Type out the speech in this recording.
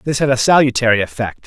This had a salutary effect.